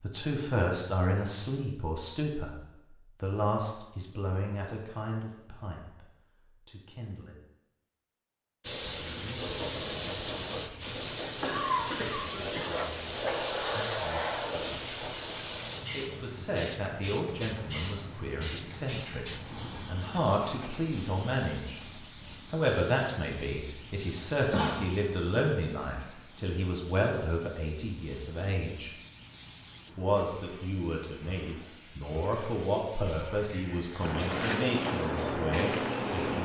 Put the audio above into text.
The two first are in a sleep or stupor. The last is blowing at a kind of pipe to kindle it. It was said that the old gentleman was queer and eccentric, and hard to please or manage. However that may be, it is certain that he lived a lonely life till he was well over 80 years of age. "'Twas that you were to me, nor for what purpose he was coming to me, Kilsway, if